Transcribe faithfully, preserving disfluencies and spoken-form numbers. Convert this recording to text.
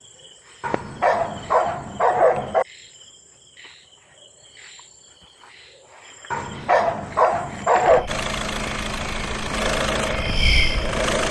(no speech)